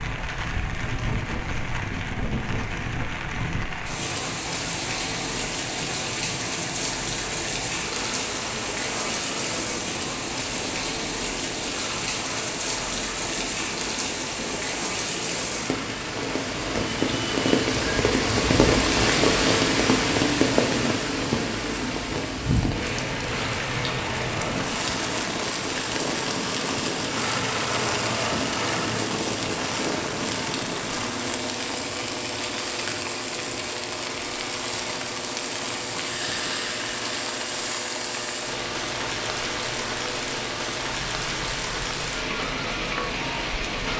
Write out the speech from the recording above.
(no speech)